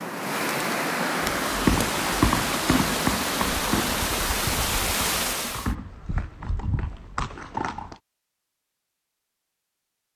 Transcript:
(no speech)